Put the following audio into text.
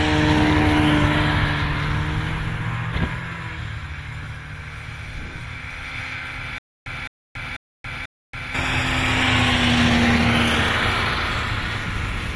(no speech)